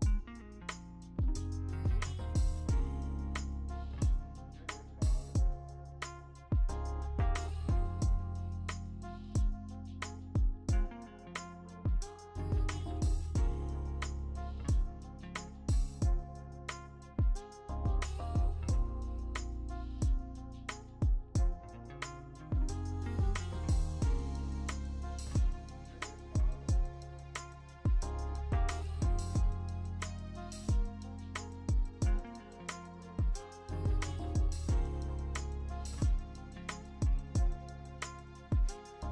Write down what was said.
(no speech)